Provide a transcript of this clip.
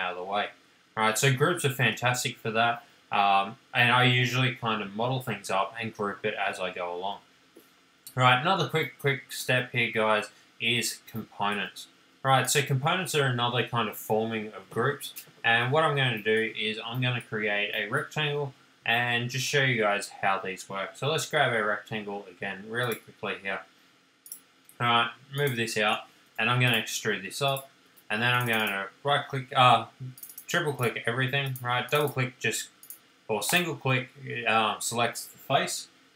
out of the way. Alright, so groups are fantastic for that. And I usually kind of model things up and group it as I go along. Alright, another quick step here, guys, is components. Alright, so components are another kind of forming of groups. And what I'm going to do is I'm going to create a rectangle and just show you guys how these work. So let's grab a rectangle again really quickly here. Alright, move this out, and I'm going to extrude this up, and then I'm going to right click, triple click everything, right, double click or single click selects the face,